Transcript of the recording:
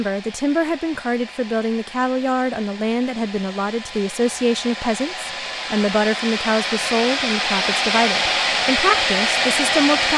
The timber had been carted for building the cattle yard on the land that had been allotted to the Association of Peasants, and the butter from the cows was sold and the profits divided. In practice, the system worked